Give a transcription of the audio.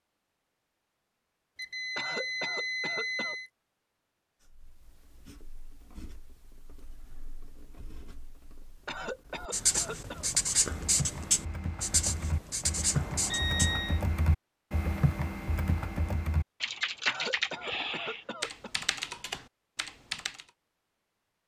(no speech)